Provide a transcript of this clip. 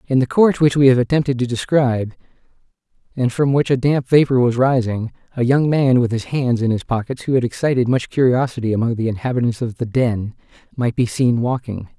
In the court which we have attempted to describe, and from which a damp vapor was rising, a young man with his hands in his pockets, who had excited much curiosity among the inhabitants of the den, might be seen walking.